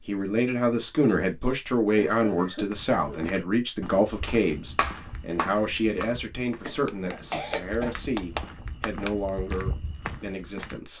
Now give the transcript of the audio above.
He related how the schooner had pushed her way onwards to the south, and had reached the Gulf of Cabes, and how she had ascertained for certain that the Sahara Sea had no longer in existence.